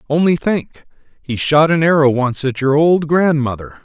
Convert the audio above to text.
Only think, he shot an arrow once at your old grandmother.